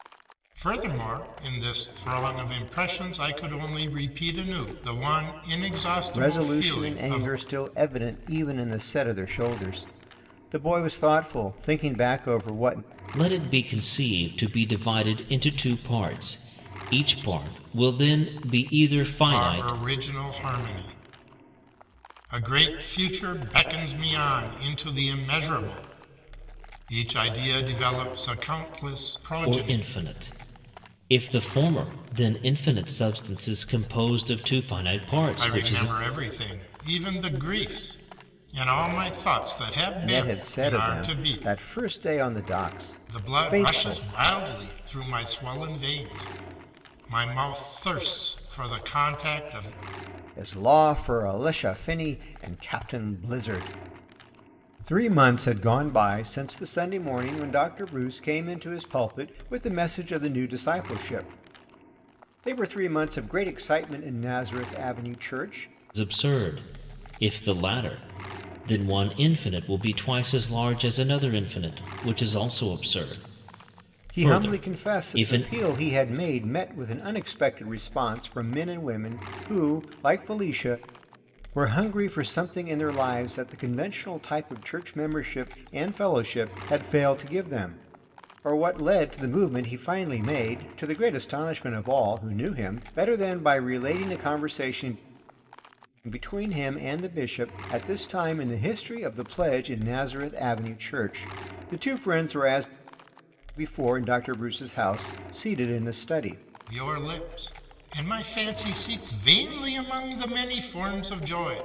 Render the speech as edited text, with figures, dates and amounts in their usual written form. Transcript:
Furthermore, in this throng of impressions, I could only repeat anew the one inexhaustible resolution feeling and anger still evident even in the set of their shoulders. The boy was thoughtful, thinking back over what let it be conceived to be divided into two parts. Each part will then be either finite or original harmony. A great future beckons me on into the immeasurable. Each idea develops a countless progeny. Or infinite. If the former, then infinite substance is composed of two finite parts. I remember everything, even the griefs, and all my thoughts that have been had said and are to be. That first day on the docks. The blood rushes wildly through my swollen veins. My mouth thirsts for the contact of as law for Alicia Finney and Captain Blizzard. 3 months had gone by since the Sunday morning when Dr. Bruce came into his pulpit with the message of the new discipleship. They were 3 months of great excitement in Nazareth Avenue Church. It's absurd. If the latter, then one infinite will be twice as large as another infinite, which is also absurd. He humbly confessed that the appeal he had made met with an unexpected response from men and women who, like Felicia, were hungry for something in their lives that the conventional type of church membership and fellowship had failed to give them. Or what led to the movement he finally made, to the great astonishment of all who knew him, better than by relating a conversation between him and the bishop at this time in the history of the pledge in Nazareth Avenue Church. The two friends were as before in Dr. Bruce's house, seated in the study. Your lips, and my fancy seeks vainly among the many forms of joy.